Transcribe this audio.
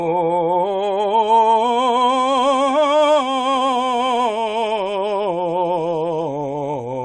(no speech)